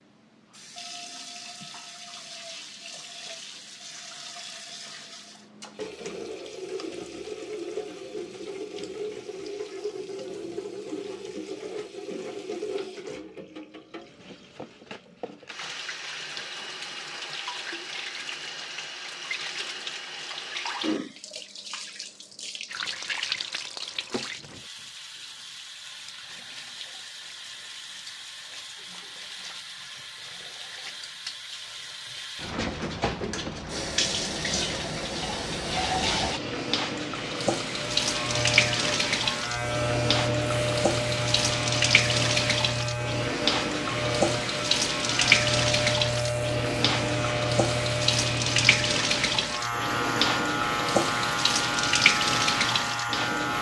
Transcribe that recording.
(no speech)